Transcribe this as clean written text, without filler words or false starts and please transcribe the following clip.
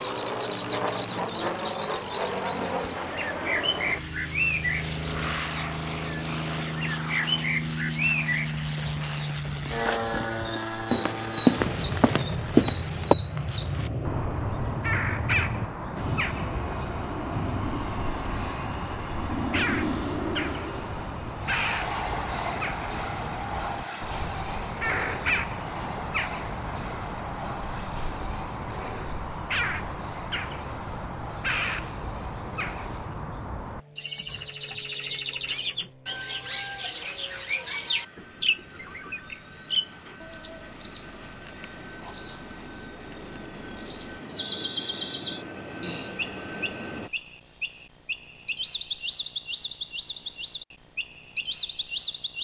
(no speech)